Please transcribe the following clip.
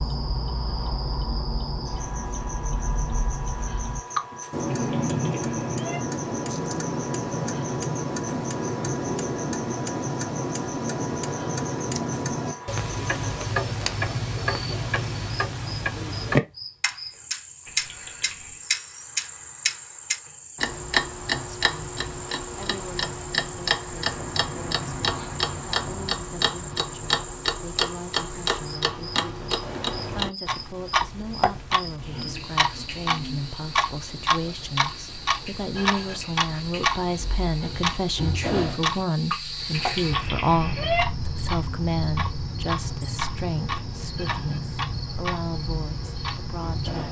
Finds that the poet is no odd fellow who describes strange and impossible situations, but that universal man wrote by his pen a confession true for one and true for all. Self-command, justice, strength, swiftness, a loud voice, a broad chest,